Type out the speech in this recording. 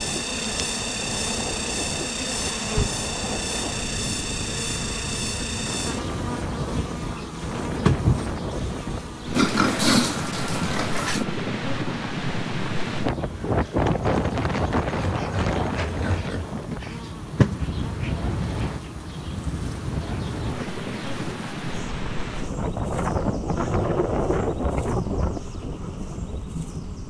(no speech)